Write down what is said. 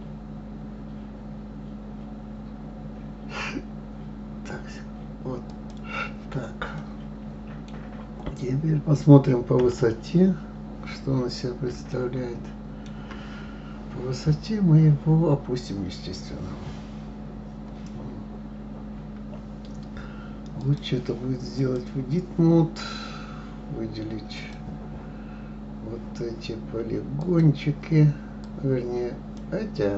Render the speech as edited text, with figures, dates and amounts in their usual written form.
Так, вот так. Теперь посмотрим по высоте, что он из себя представляет. По высоте мы его опустим, естественно. Лучше это будет сделать в Edit Mode, выделить вот эти полигончики, вернее, хотя